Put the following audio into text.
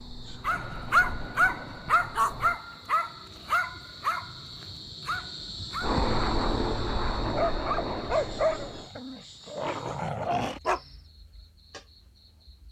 (no speech)